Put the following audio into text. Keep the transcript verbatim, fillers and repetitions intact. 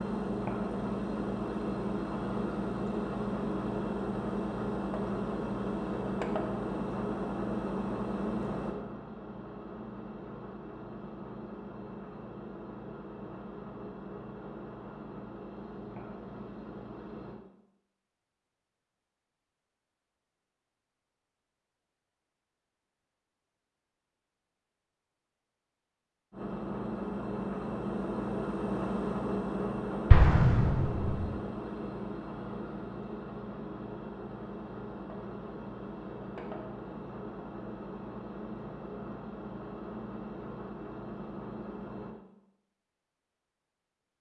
(no speech)